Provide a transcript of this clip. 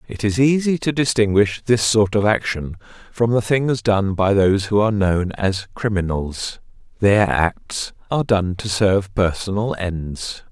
It is easy to distinguish this sort of action from the things done by those who are known as criminals. Their acts are done to serve personal ends.